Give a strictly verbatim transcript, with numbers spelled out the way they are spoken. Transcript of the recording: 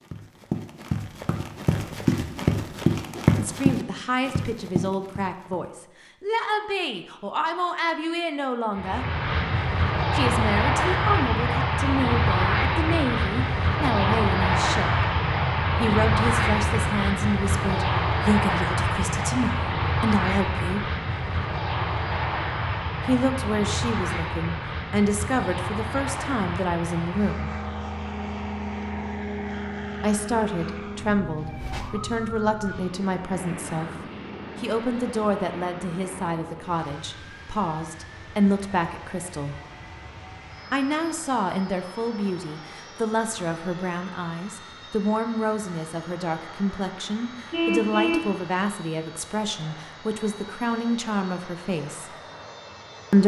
and screamed at the highest pitch of his old cracked voice, "Let her be, or I won't have you here no longer. She is married to the Honourable Captain Milburn of the Navy, now away in his ship." He rubbed his fleshless hands and whispered, "You'll get it out of Christy tomorrow, and I'll help you." He looked where she was looking, and discovered for the first time that I was in the room. I started, trembled, returned reluctantly to my present self. He opened the door that led to his side of the cottage, paused, and looked back at Crystal. I now saw in their full beauty the luster of her brown eyes, the warm rosiness of her dark complexion, the delightful vivacity of expression which was the crowning charm of her face.